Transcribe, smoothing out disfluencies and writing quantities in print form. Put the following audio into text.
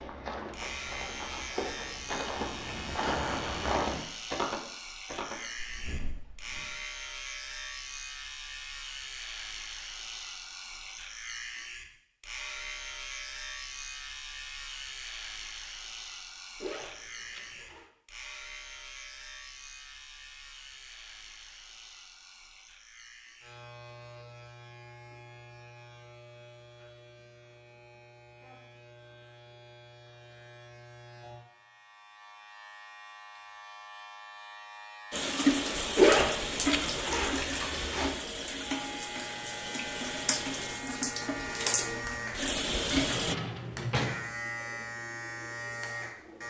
(no speech)